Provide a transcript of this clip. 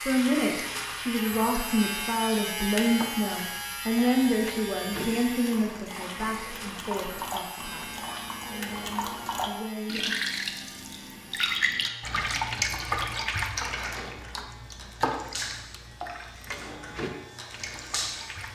For a minute, she was lost in the cloud of blown snow, and then there she was, dancing in the snow back and forth across the house. And then away.